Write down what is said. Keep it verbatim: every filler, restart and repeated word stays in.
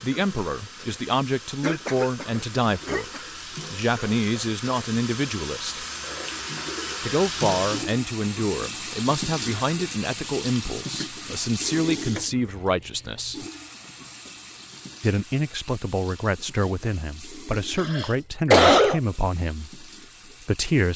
The emperor is the object to live for and to die for. The Japanese is not an individualist. To go far and to endure, it must have behind it an ethical impulse, a sincerely conceived righteousness. Did an inexplicable regret stir within him, but a certain great tenderness came upon him. The tears